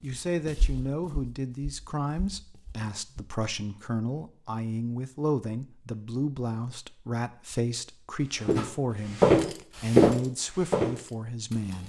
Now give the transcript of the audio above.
You say that you know who did these crimes? Asked the Prussian colonel, eyeing with loathing the blue-bloused, rat-faced creature before him, and made swiftly for his man.